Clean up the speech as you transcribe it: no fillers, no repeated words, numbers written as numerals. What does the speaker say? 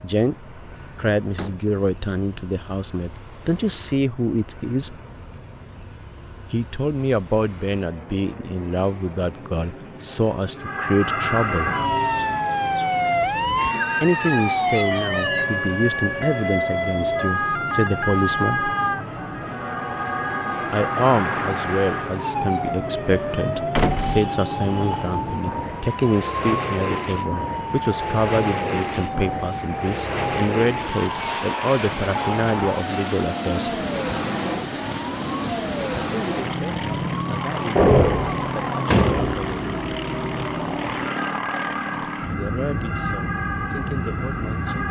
"Jane," cried Mrs. Gilroy, turning to the housemaid, "don't you see who it is? He told me about Bernard being in love with that girl so as to create trouble. Anything you say now could be used in evidence against you," said the policeman. "I am as well as can be expected," said Sir Simon grumpily, taking his seat near the table, which was covered with books and papers and briefs and red tape and all the paraphernalia of legal affairs. "I think it is better, as I inherit, that I should walk away now." The lawyer did so, thinking the old man changed